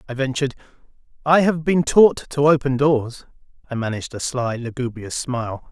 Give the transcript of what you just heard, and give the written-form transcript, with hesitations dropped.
I ventured. "I have been taught to open doors." I managed a sly, lugubrious smile.